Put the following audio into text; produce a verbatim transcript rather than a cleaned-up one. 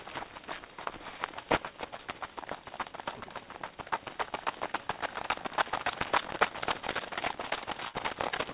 (no speech)